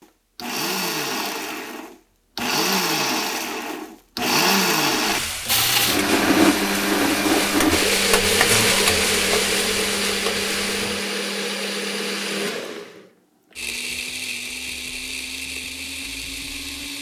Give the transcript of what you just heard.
(no speech)